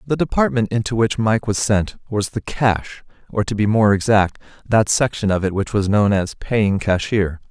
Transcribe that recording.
The department into which Mike was sent was the cash, or to be more exact, that section of it which was known as paying cashier.